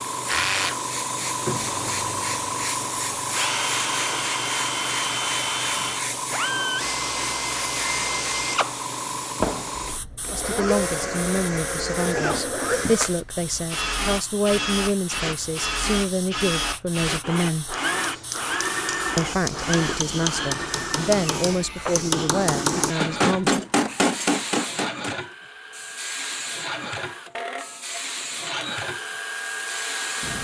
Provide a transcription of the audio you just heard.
The longest in the memory of the survivors. This look, they said, passed away from the women's faces sooner than it did from those of the men. In fact, aimed at his master, and then, almost before he was aware, he found his arm.